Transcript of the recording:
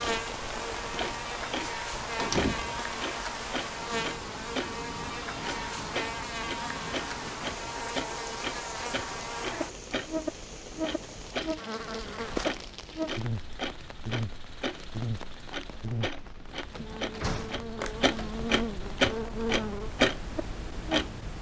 (no speech)